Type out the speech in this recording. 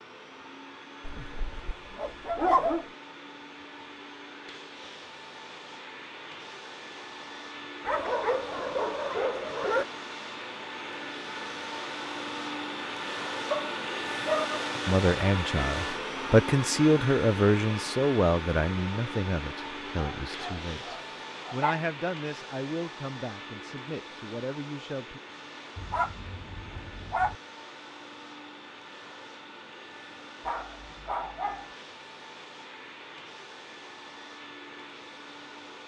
Mother and child, but concealed her aversion so well that I knew nothing of it till it was too late. When I have done this, I will come back and submit to whatever you shall